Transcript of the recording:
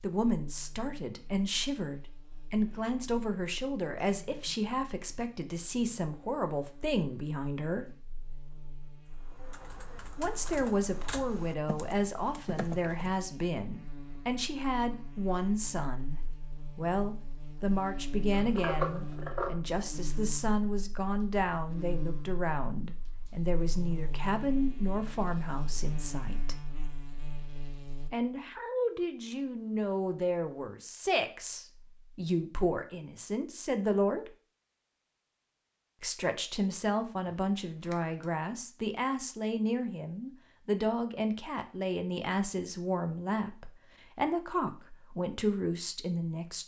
The woman started and shivered, and glanced over her shoulder as if she half expected to see some horrible thing behind her. Once there was a poor widow, as often there has been, and she had one son. Well, the march began again, and just as the sun was gone down they looked around, and there was neither cabin nor farmhouse in sight. "And how did you know there were 6, you poor innocent?" said the Lord. Stretched himself on a bunch of dry grass, the ass lay near him, the dog and cat lay in the ass's warm lap, and the cock went to roost in the next